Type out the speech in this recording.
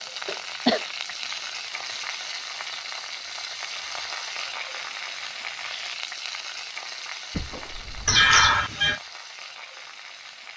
(no speech)